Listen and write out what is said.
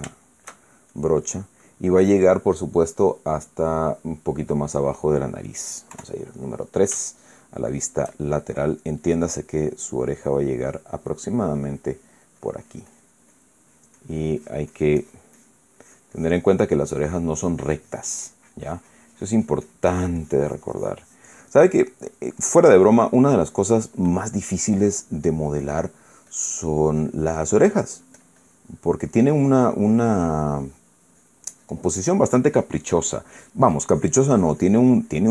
brocha y va a llegar, por supuesto, hasta un poquito más abajo de la nariz. Vamos a ir número 3 a la vista lateral. Entiéndase que su oreja va a llegar aproximadamente por aquí. Y hay que tener en cuenta que las orejas no son rectas, ¿ya? Eso es importante de recordar. ¿Sabe que, fuera de broma, una de las cosas más difíciles de modelar son las orejas? Porque tienen una composición bastante caprichosa. Vamos, caprichosa no, tiene un